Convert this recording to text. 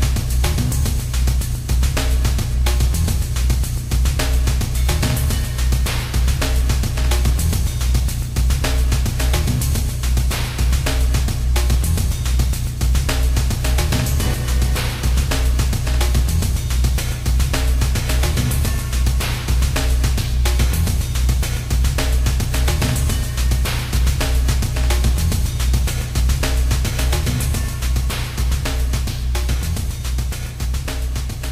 (no speech)